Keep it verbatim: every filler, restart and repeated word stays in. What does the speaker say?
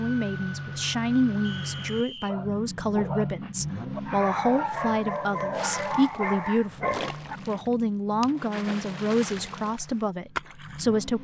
maidens with shining wings drew it by rose-colored ribbons, while a whole flight of others, equally beautiful, were holding long garlands of roses crossed above it, so as to